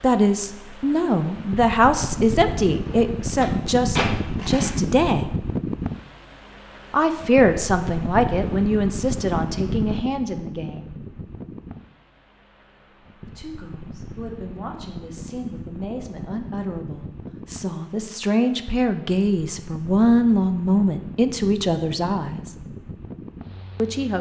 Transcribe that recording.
That is, no, the house is empty, except just today. I feared something like it when you insisted on taking a hand in the game. The two girls, who had been watching this scene with amazement unutterable, saw this strange pair gaze for one long moment into each other's eyes, which he hoped